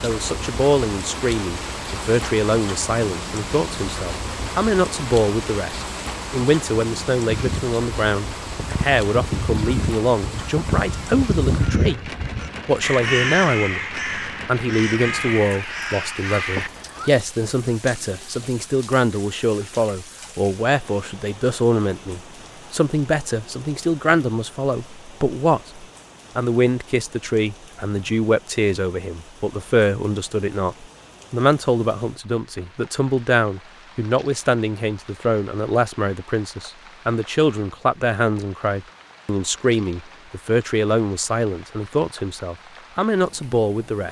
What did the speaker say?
There was such a bawling and screaming, the fir tree alone was silent, and he thought to himself, how am I not to bawl with the rest? In winter, when the snow lay glittering on the ground, a hare would often come leaping along and jump right over the little tree. What shall I hear now, I wonder? And he leaned against the wall, lost in reverie. Yes, then something better, something still grander will surely follow, or wherefore should they thus ornament me? Something better, something still grander must follow, but what? And the wind kissed the tree, and the dew wept tears over him, but the fir understood it not. The man told about Humpty Dumpty, that tumbled down, who notwithstanding came to the throne and at last married the princess, and the children clapped their hands and cried, and screaming, the fir tree alone was silent, and he thought to himself, am I not to bawl with the rest?